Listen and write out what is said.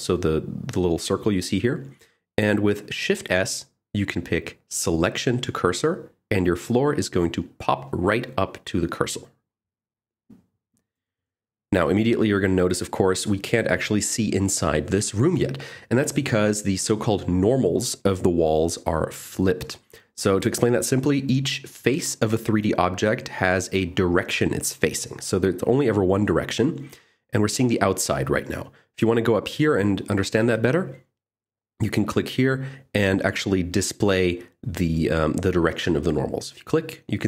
so the little circle you see here. And with Shift S, you can pick Selection to Cursor, and your floor is going to pop right up to the cursor. Now, immediately you're going to notice, of course, we can't actually see inside this room yet. And that's because the so-called normals of the walls are flipped. So to explain that simply, each face of a 3D object has a direction it's facing. So there's only ever one direction, and we're seeing the outside right now. If you want to go up here and understand that better, you can click here and actually display the direction of the normals. If you click, you can